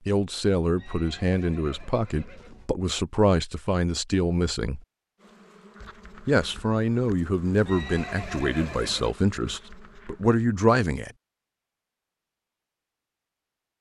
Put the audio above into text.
The old sailor put his hand into his pocket, but was surprised to find the steel missing. "Yes, for I know you have never been actuated by self-interest. But what are you driving at?"